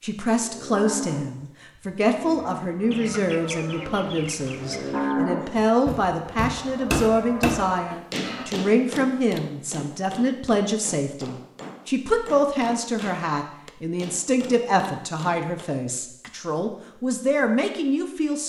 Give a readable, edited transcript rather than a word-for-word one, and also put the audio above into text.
She pressed close to him, forgetful of her new reserves and repugnances, and impelled by the passionate, absorbing desire to wring from him some definite pledge of safety. She put both hands to her hat in the instinctive effort to hide her face. Natural was there, making you feel